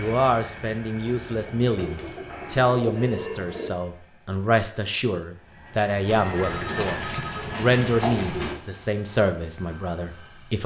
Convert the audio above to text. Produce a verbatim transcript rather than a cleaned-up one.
You are spending useless millions. Tell your ministers so, and rest assured that I am well informed. Render me the same service, my brother. If